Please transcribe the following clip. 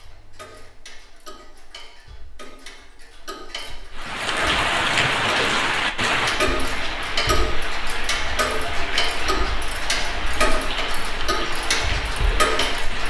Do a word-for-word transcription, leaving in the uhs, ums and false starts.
(no speech)